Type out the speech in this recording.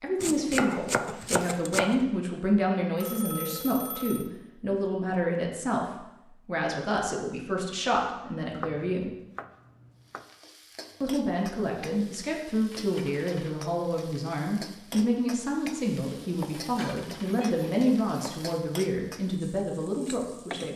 Everything is favorable. They have the wind, which will bring down their noises, and there's smoke, too. No little matter in itself. Whereas with us, it will be first a shot, and then a clear view. The little band collected, the scout threw Killdeer into the hollow of his arm, and making a silent signal that he would be followed, he led them many rods toward the rear, into the bed of a little brook which they